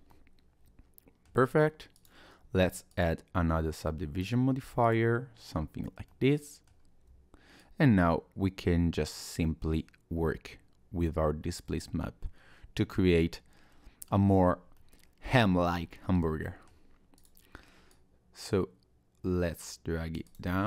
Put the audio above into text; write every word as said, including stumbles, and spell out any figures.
Perfect. Let's add another subdivision modifier, something like this. And now we can just simply work with our displace map to create a more ham-like hamburger. So let's drag it down.